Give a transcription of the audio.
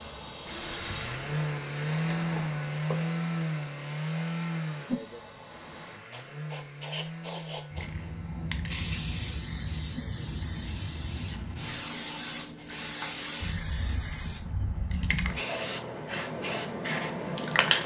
(no speech)